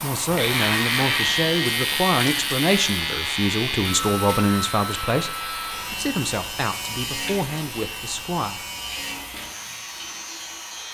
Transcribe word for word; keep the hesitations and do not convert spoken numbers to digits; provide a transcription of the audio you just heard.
Also, knowing that Mortis Shea would require an explanation of the refusal to install Robin in his father's place, he set himself out to be beforehand with the squire.